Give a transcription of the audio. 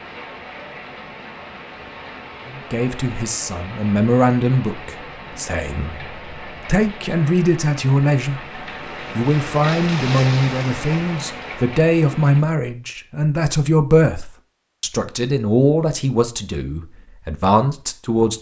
gave to his son a memorandum book, saying, "Take and read it at your leisure. You will find, among other things, the day of my marriage and that of your birth." Instructed in all that he was to do, advanced towards